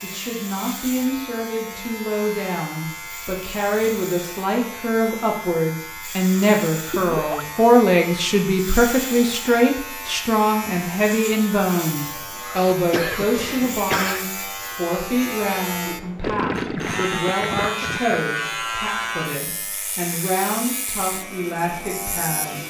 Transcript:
It should not be inserted too low down, but carried with a slight curve upwards and never curled. Forelegs should be perfectly straight, strong, and heavy in bone. Elbows close to the body, 4 feet round, compact, with well-arched toes, cat-footed, and round, tough, elastic pads.